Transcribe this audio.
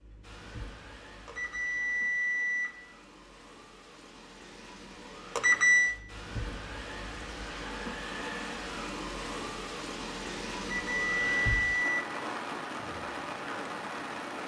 (no speech)